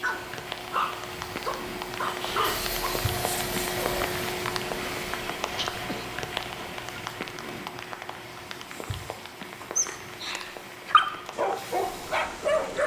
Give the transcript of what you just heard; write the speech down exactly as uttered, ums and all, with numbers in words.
(no speech)